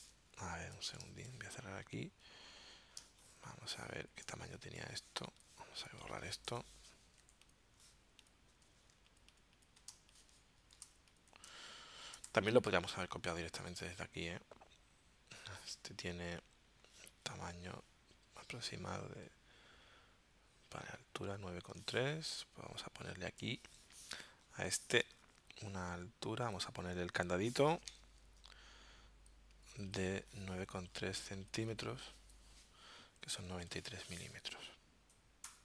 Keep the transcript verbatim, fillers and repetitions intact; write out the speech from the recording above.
A ver, un segundín, voy a cerrar aquí. Vamos a ver qué tamaño tenía esto. Vamos a borrar esto. También lo podríamos haber copiado directamente desde aquí, ¿eh? Este tiene tamaño aproximado de para altura nueve coma tres. Pues vamos a ponerle aquí a este una altura. Vamos a ponerle el candadito de nueve coma tres centímetros, que son noventa y tres milímetros.